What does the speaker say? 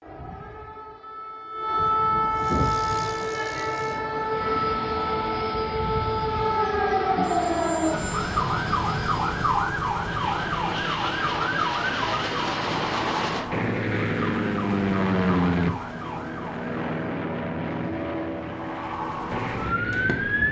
(no speech)